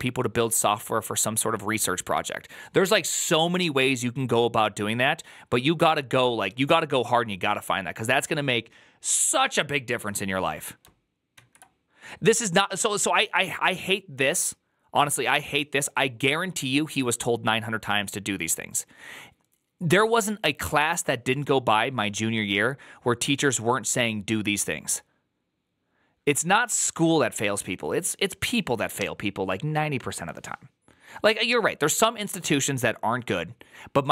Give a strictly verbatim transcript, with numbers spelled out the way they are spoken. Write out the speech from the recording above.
people to build software for some sort of research project. There's like so many ways you can go about doing that, but you got to go like you got to go hard and you got to find that because that's going to make such a big difference in your life. This is not so so I I I hate this. Honestly, I hate this. I guarantee you he was told nine hundred times to do these things. There wasn't a class that didn't go by my junior year where teachers weren't saying do these things. It's not school that fails people. It's it's people that fail people like ninety percent of the time. Like, you're right. There's some institutions that aren't good, but my